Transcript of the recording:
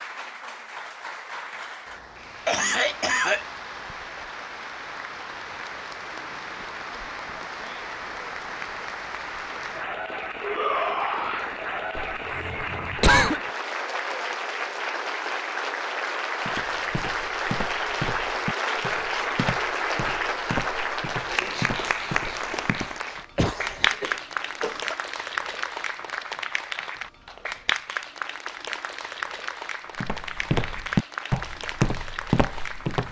(no speech)